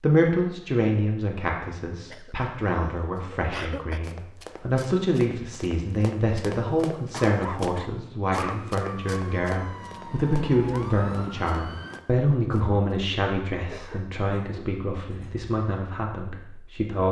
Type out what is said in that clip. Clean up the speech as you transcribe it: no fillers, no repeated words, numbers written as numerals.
The myrtles, geraniums and cactuses packed round her were fresh and green, and at such a leafless season they invested the whole concern of horses, wagon, furniture and girl with a peculiar vernal charm. If I had only come home in a shabby dress and tried to speak roughly, this might not have happened, she thought.